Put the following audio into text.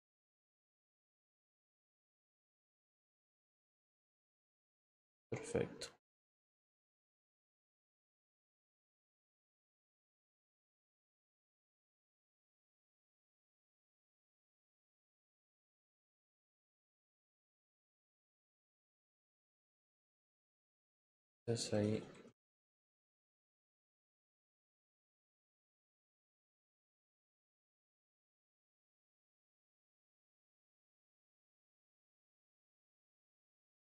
Perfetto. Entonces ahí